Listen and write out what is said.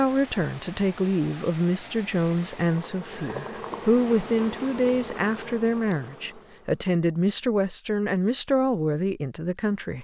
our turn to take leave of Mr. Jones and Sophia, who, within 2 days after their marriage, attended Mr. Western and Mr. Allworthy into the country.